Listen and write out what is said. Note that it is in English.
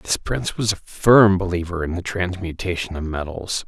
This prince was a firm believer in the transmutation of metals.